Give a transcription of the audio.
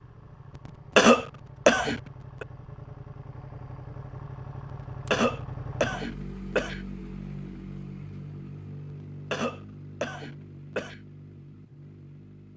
(no speech)